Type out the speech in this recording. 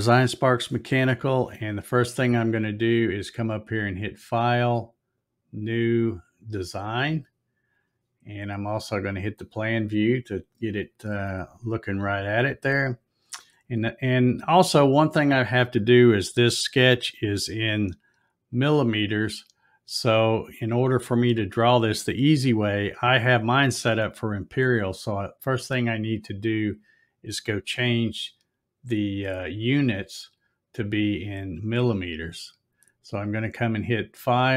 Design Sparks Mechanical, and the first thing I'm going to do is come up here and hit File, New Design, and I'm also going to hit the plan view to get it looking right at it there. And also one thing I have to do is this sketch is in millimeters, so in order for me to draw this the easy way, I have mine set up for imperial. So first thing I need to do is go change the units to be in millimeters. So I'm going to come and hit File.